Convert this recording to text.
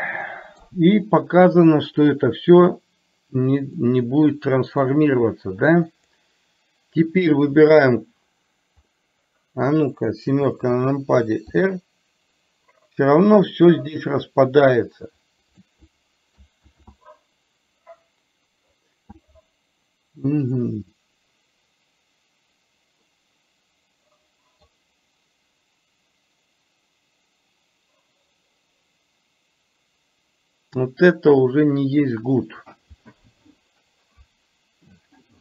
И показано, что это все не будет трансформироваться, да? Теперь выбираем, а ну-ка, семерка на нампаде R. Все равно все здесь распадается. Угу. Вот это уже не есть good.